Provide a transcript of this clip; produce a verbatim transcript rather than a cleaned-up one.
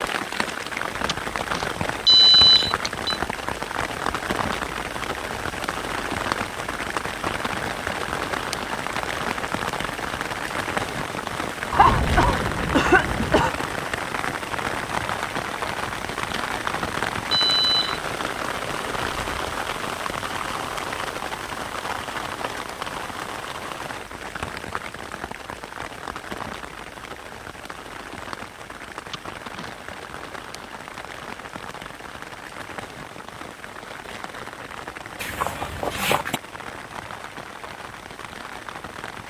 (no speech)